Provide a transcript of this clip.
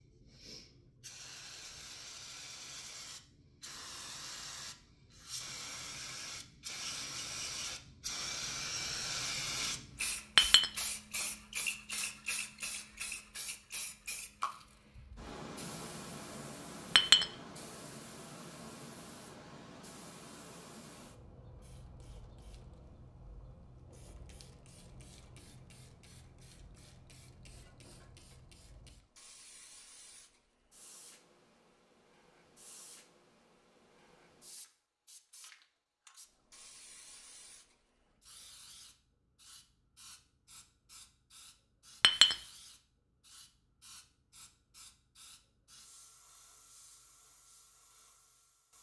(no speech)